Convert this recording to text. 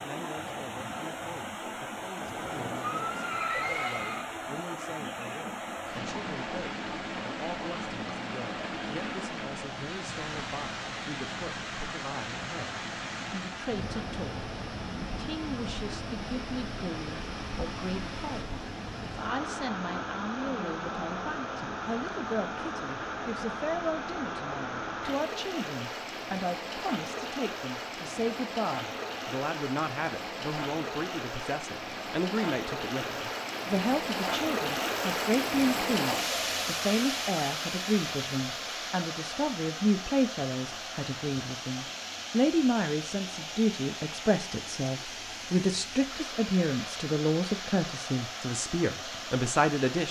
Traitor told, "The king wishes to give me gold or great power. If I send my army away without bounty, our little girl Kitty gives a farewell dinner tomorrow to our children, and I promise to take them to say goodbye." The lad would not have it, though he longed greatly to possess it, and the Green Knight took it with him. The health of the children had greatly improved. The famous heir had agreed with him, and the discovery of new playfellows had agreed with him. Lady Myri's sense of duty expressed itself with the strictest adherence to the laws of courtesy, to the spear, and beside it a dish